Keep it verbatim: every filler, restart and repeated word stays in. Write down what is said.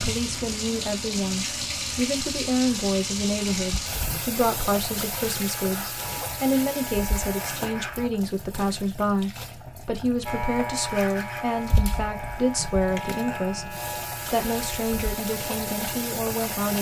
policemen knew everyone, even to the errand boys of the neighborhood, who brought parcels of Christmas goods, and in many cases had exchanged greetings with the passers-by. But he was prepared to swear, and, in fact, did swear at the inquest, that no stranger ever came into or went out of